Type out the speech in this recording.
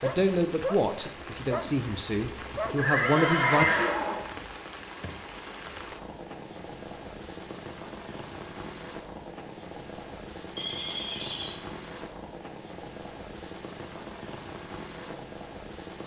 I don't know but what, if you don't see him soon, he'll have one of his